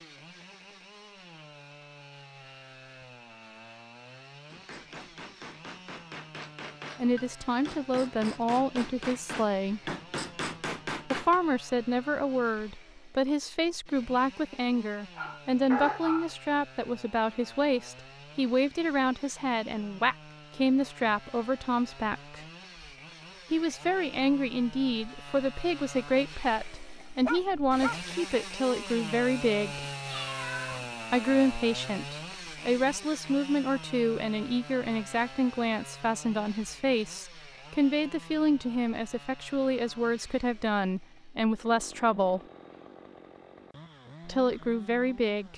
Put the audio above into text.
And it is time to load them all into his sleigh. The farmer said never a word, but his face grew black with anger, and unbuckling the strap that was about his waist, he waved it around his head, and whack came the strap over Tom's back. He was very angry indeed, for the pig was a great pet, and he had wanted to keep it till it grew very big. I grew impatient. A restless movement or two and an eager and exacting glance fastened on his face conveyed the feeling to him as effectually as words could have done, and with less trouble. Till it grew very big.